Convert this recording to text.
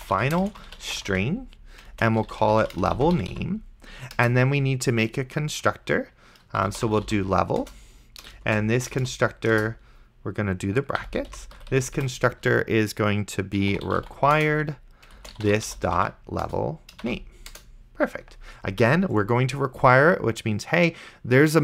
final string, and we'll call it level name. And then we need to make a constructor. So we'll do level, and this constructor, we're going to do the brackets. This constructor is going to be required this dot level name. Perfect. Again, we're going to require it, which means, hey, there's a